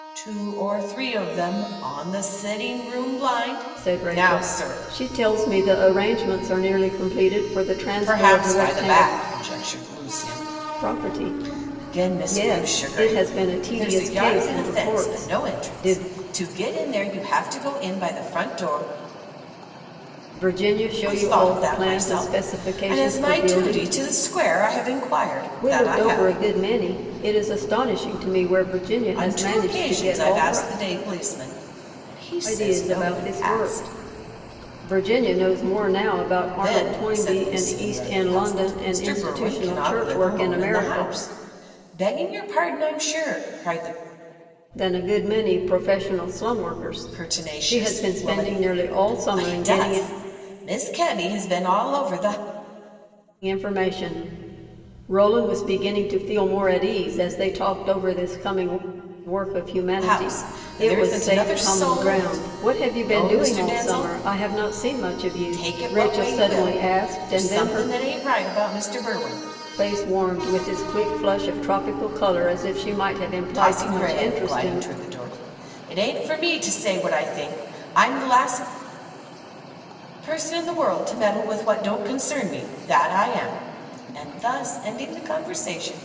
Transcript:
2 or 3 of them on the sitting room blind, said Rachel. Now, sir. She tells me the arrangements are nearly completed for the transfer perhaps by the back, conjectured Lucian. Property. Again, Miss Sugar. It has been a tedious case in the courts. No entrance. To get in there, you have to go in by the front door. Virginia show you all the plans and specifications. And as my duty to the square, I have inquired. We looked over a good many. It is astonishing to me where Virginia has managed to get all. I've asked the day policeman. He says about his work. Virginia knows more now about Arnold Toynbee and East End London and institutional church work in America. Begging your pardon, I'm sure, cried than a good many professional slum workers. Pertinacious. She has been spending nearly all summer in getting it. Miss Kebby has been all over the information. Roland was beginning to feel more at ease as they talked over this coming work of humanity. It was safe common ground. What have you been doing all summer? I have not seen much of you, Rachel suddenly asked, and then something that ain't right about Mr. Berwin. Face warmed with his quick flush of tropical color as if she might have implied too much interest in it. It ain't for me to say what I think. I'm the last person in the world to meddle with what don't concern me. That I am. And thus ending the conversation.